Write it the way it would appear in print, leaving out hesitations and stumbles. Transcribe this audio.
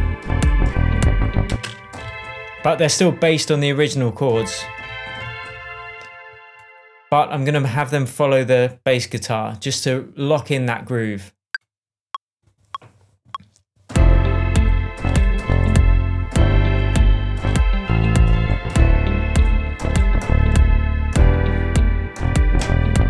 But they're still based on the original chords. But I'm going to have them follow the bass guitar just to lock in that groove.